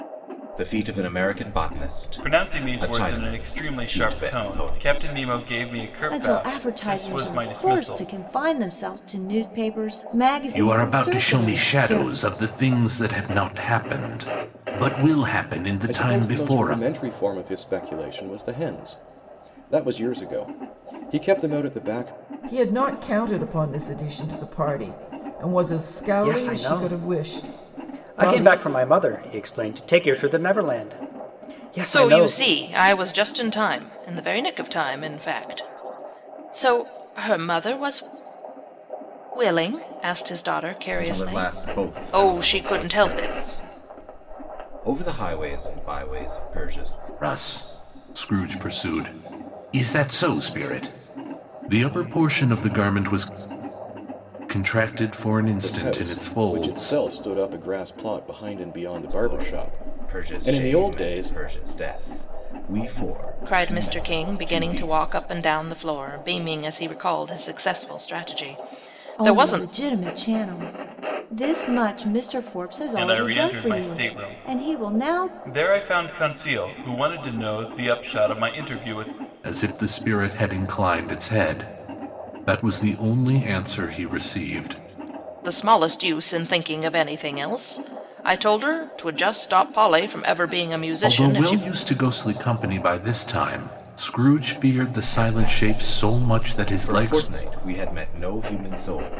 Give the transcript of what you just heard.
The feat of an American botanist. Pronouncing these words in an extremely sharp tone, Captain Nemo gave me a curt bow. This was my dismissal. To confine themselves to newspapers, magazines. You are about to show me shadows of the things that have not happened, but will happen in the time before. The most rudimentary form of his speculation was the hens. That was years ago. He kept them out at the back. He had not counted upon this addition to the party, and was as scouty as she could have wished. I came back from my mother, he explained, to take her to the Neverland. Yes, so you see, I was just in time, in the very nick of time, in fact. So, her mother was willing? Asked his daughter curiously. Until at last both. Oh, she couldn't help it. Over the highways and byways of Persia's. Russ, Scrooge pursued. Is that so, Spirit? The upper portion of the garment was contracted for an instant in its folds, which itself stood up a grass plot behind and beyond the barber shop. And in the old days, Persia's death. We four, cried Mr. King, beginning to walk up and down the floor, beaming as he recalled his successful strategy. There wasn't legitimate channels. This much Mr. Forbes has already done for you, stateroom. And he will now. There I found Conseil, who wanted to know the upshot of my interview with. As if the spirit had inclined its head. That was the only answer he received. The smallest use in thinking of anything else. I told her 'twould just stop Polly from ever being a musician. Although well used to ghostly company by this time, Scrooge feared the silent shapes so much that his legs. For a fortnight we had met no human soul.